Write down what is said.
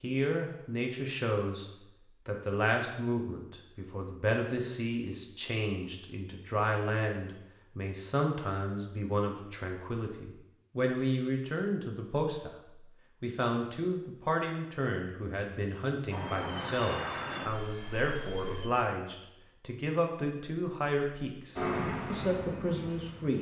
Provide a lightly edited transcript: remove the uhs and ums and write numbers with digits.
Here nature shows that the last movement before the bed of the sea is changed into dry land may sometimes be one of tranquillity. When we returned to the posta, we found 2 of the party returned who had been hunting by themselves. I was therefore obliged to give up the 2 higher peaks, set the prisoners free,